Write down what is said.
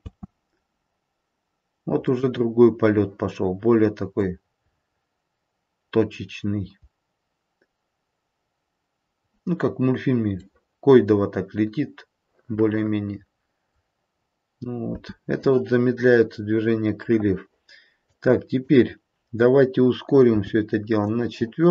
Вот уже другой полет пошел, более такой точечный. Ну, как в мультфильме Койдова так летит, более-менее. Ну, вот. Это вот замедляет движение крыльев. Так, теперь давайте ускорим все это дело на 4.